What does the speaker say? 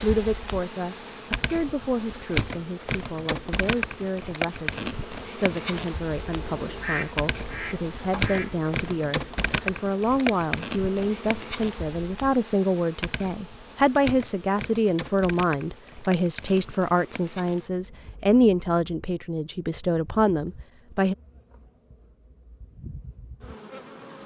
Ludovic Sforza appeared before his troops and his people like the very spirit of lethargy, says a contemporary unpublished chronicle, with his head bent down to the earth, and for a long while he remained thus pensive and without a single word to say. Had by his sagacity and fertile mind, by his taste for arts and sciences, and the intelligent patronage he bestowed upon them, by